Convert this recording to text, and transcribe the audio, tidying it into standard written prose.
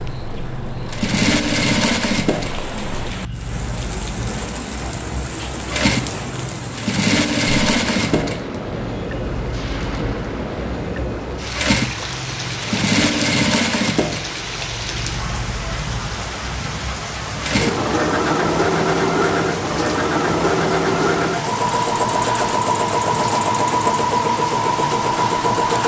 (no speech)